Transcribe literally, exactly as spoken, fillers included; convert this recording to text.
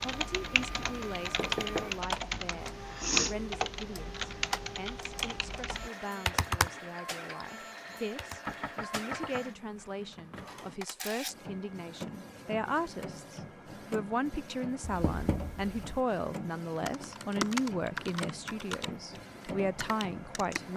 Poverty instantly lays material life bare, renders it hideous, hence inexpressible bounds towards the ideal life. This was the mitigated translation of his first indignation. They are artists who have one picture in the salon and who toil, nonetheless, on a new work in their studios. We are tying quite